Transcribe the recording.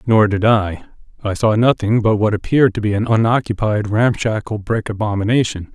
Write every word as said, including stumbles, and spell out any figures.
Nor did I. I saw nothing but what appeared to be an unoccupied, ramshackle brick abomination.